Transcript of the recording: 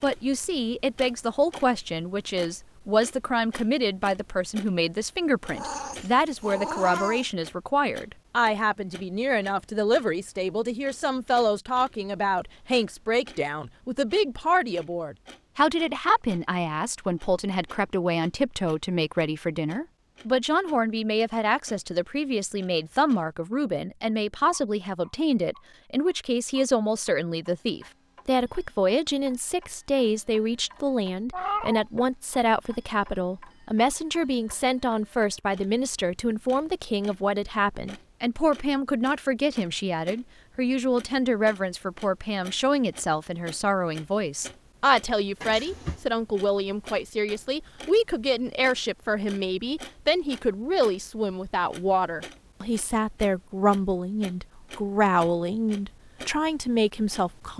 But you see, it begs the whole question, which is, was the crime committed by the person who made this fingerprint? That is where the corroboration is required. I happened to be near enough to the livery stable to hear some fellows talking about Hank's breakdown with a big party aboard. How did it happen, I asked, when Polton had crept away on tiptoe to make ready for dinner. But John Hornby may have had access to the previously made thumb mark of Reuben and may possibly have obtained it, in which case he is almost certainly the thief. They had a quick voyage, and in 6 days they reached the land and at once set out for the capital, a messenger being sent on first by the minister to inform the king of what had happened. And poor Pam could not forget him, she added, her usual tender reverence for poor Pam showing itself in her sorrowing voice. I tell you, Freddie, said Uncle William quite seriously, we could get an airship for him maybe, then he could really swim without water. He sat there grumbling and growling and trying to make himself calm.